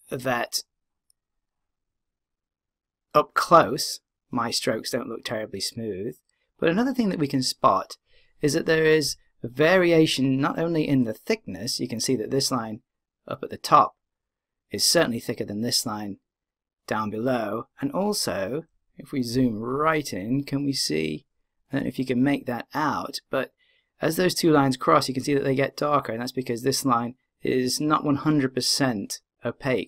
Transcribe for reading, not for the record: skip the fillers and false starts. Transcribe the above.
that up close my strokes don't look terribly smooth. But another thing that we can spot is that there is a variation not only in the thickness. You can see that this line up at the top is certainly thicker than this line down below, and also if we zoom right in, can we see, I don't know if you can make that out, but as those two lines cross you can see that they get darker, and that's because this line is not 100% opaque.